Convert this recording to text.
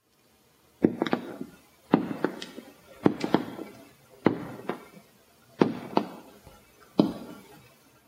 (no speech)